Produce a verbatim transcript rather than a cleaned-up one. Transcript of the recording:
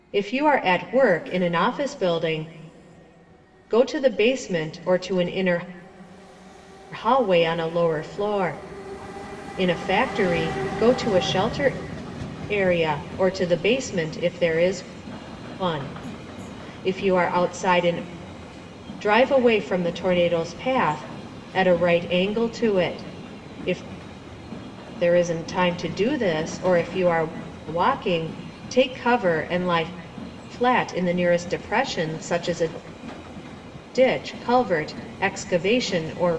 If you are at work in an office building, go to the basement or to an inner hallway on a lower floor. In a factory, go to a shelter area or to the basement if there is one. If you are outside and drive away from the tornado's path at a right angle to it. If there isn't time to do this, or if you are walking, take cover and lie flat in the nearest depression, such as a ditch, culvert, excavation, or